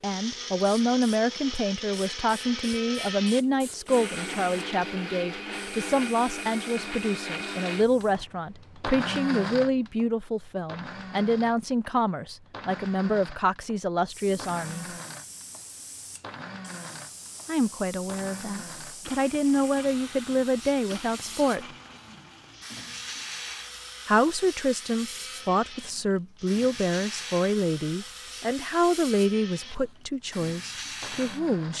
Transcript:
And a well-known American painter was talking to me of a midnight scolding Charlie Chaplin gave to some Los Angeles producers in a little restaurant, preaching the really beautiful film and denouncing commerce like a member of Coxey's illustrious army. I am quite aware of that, but I didn't know whether you could live a day without sport. How Sir Tristram fought with Sir Bleoberis for a lady, and how the lady was put to choice to whom